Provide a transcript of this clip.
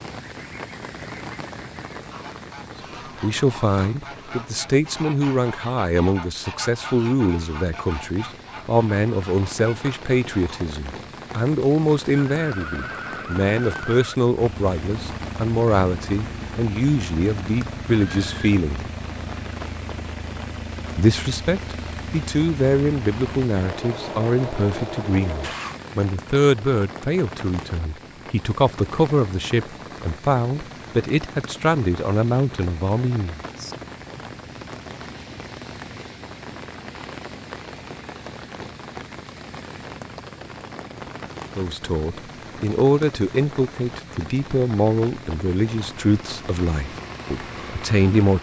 We shall find that the statesmen who rank high among the successful rulers of their countries are men of unselfish patriotism, and almost invariably men of personal uprightness and morality, and usually of deep religious feeling. In this respect, the two varying biblical narratives are in perfect agreement. When the third bird failed to return, he took off the cover of the ship and found that it had stranded on a mountain of Armenians. Those taught in order to inculcate the deeper moral and religious truths of life, attained immortality.